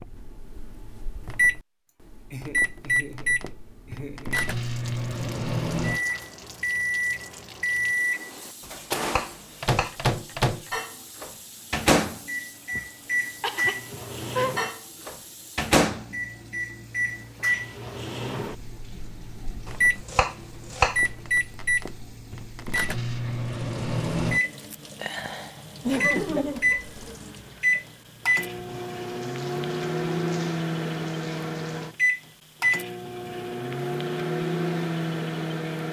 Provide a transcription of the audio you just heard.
(no speech)